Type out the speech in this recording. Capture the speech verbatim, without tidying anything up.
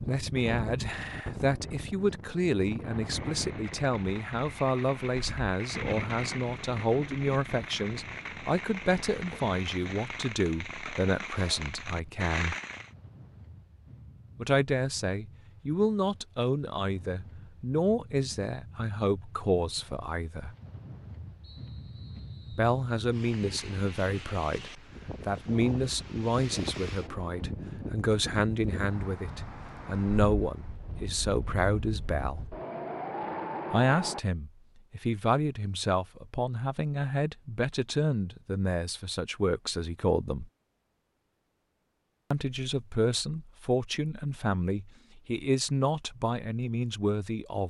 Let me add that if you would clearly and explicitly tell me how far Lovelace has or has not a hold in your affections, I could better advise you what to do than at present I can. But I dare say you will not own either, nor is there, I hope, cause for either. Belle has a meanness in her very pride. That meanness rises with her pride, and goes hand in hand with it, and no one is so proud as Belle. I asked him if he valued himself upon having a head better turned than theirs for such works as he called them. Advantages of person, fortune, and family, he is not by any means worthy of